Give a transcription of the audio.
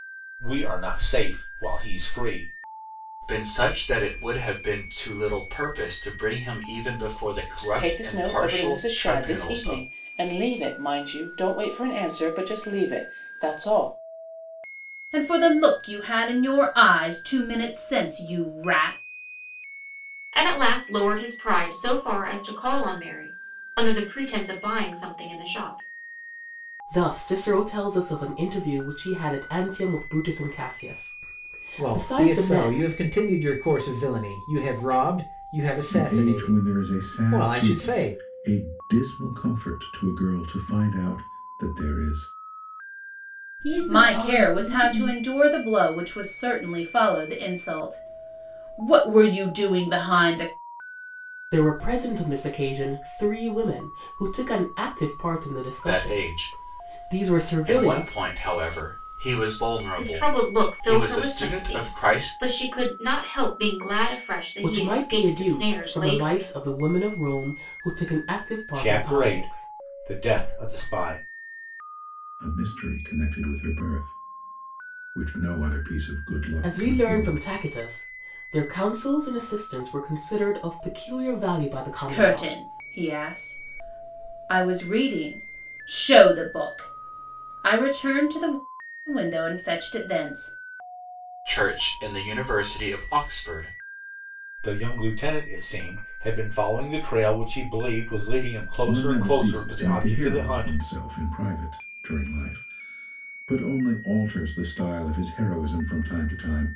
We are not safe while he's free." "Been such that it would have been to little purpose to bring him even before the corrupt and partial tribunals of..." "Take this note over to Mrs. Shadd this evening, and leave it, mind you. Don't wait for an answer, but just leave it. That's all." "And for the look you had in your eyes 2 minutes since, you rat!" And at last lowered his pride so far as to call on Mary, under the pretence of buying something in the shop. Thus Cicero tells us of an interview which he had at Antium with Brutus and Cassius. Well, besides the men, you have continued your course of villainy. You have robbed, you have assassinated. When there is a sad I should say, a dismal comfort to a girl to find out that there is. My care was how to endure the blow which would certainly follow the insult. What were you doing behind the... There were present on this occasion 3 women who took an active part in the discussion. That age. These were Servilia. At one point, however, he was vulnerable. His troubled look filled her with sympathy, of Christ, but she could not help being glad afresh that he had escaped the snares laid for the lives of the women of Rome who took an active part in politics. The death of the spy. A mystery connected with her birth, which no other piece of good luck. As we learn from Tacitus, their counsels and assistance were considered of peculiar value by the common law. "Curtain," he asked. I was reading. "Show the book." I returned to the window and fetched it thence. Church in the University of Oxford. The young lieutenant, it seemed, had been following the trail which he believed was leading him closer and closer to the object of the hunt. Himself in private during life, but only alters the style of his heroism from time to time.